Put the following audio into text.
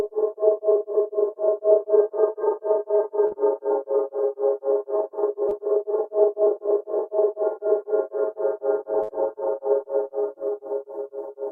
(no speech)